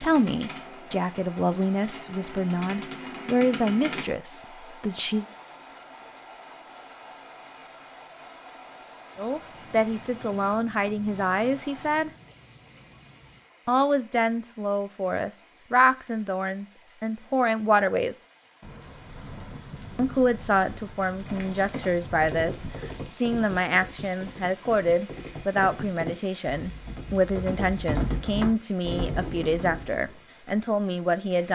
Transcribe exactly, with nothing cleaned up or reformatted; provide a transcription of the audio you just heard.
"Tell me, jacket of loveliness," whispered Nod, "where is thy mistress? Does she know that he sits alone, hiding his eyes?" he said. All was dense, low forest, rocks and thorns, and pouring waterways. Monk, who had sought to form conjectures by this, seeing that my action had accorded, without premeditation, with his intentions, came to me a few days after, and told me what he had done.